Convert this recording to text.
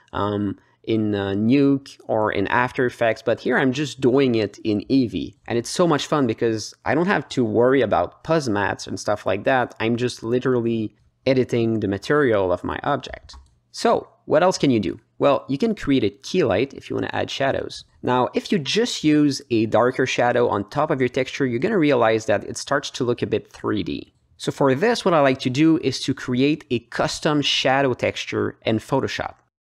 in Nuke or in After Effects, but here I'm just doing it in Eevee. And it's so much fun because I don't have to worry about puzz mats and stuff like that. I'm just literally editing the material of my object. So what else can you do? Well, you can create a key light if you want to add shadows. Now, if you just use a darker shadow on top of your texture, you're going to realize that it starts to look a bit 3D. So for this, what I like to do is to create a custom shadow texture in Photoshop.